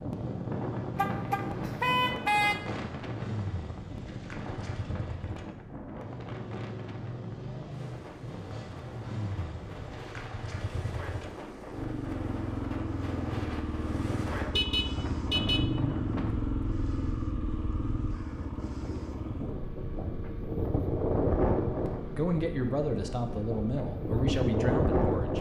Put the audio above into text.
Go and get your brother to stop the little mill, or we shall be drowned in porridge.